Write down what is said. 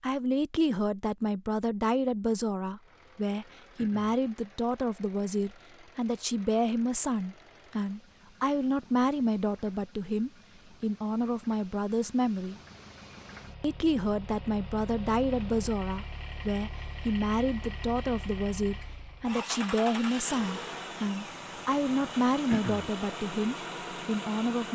I have lately heard that my brother died at Basora, where he married the daughter of the Wazir, and that she bare him a son. And I will not marry my daughter but to him, in honor of my brother's memory. Lately heard that my brother died at Basora, where he married the daughter of the Wazir, and that she bare him a son. And I will not marry my daughter but to him, in honor of